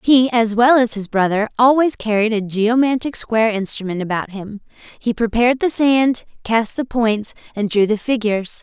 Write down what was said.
He, as well as his brother, always carried a geomantic square instrument about him. He prepared the sand, cast the points, and drew the figures.